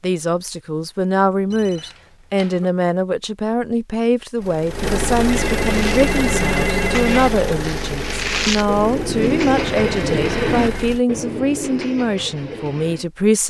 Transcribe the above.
These obstacles were now removed, and in a manner which apparently paved the way for the sons becoming reconciled to another allegiance. Now too much agitated by feelings of recent emotion for me to press